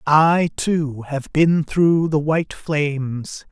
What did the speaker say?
I, too, have been through the white flames,